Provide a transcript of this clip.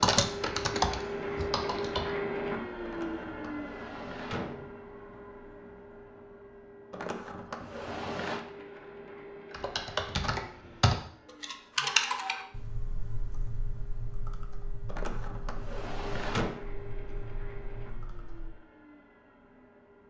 (no speech)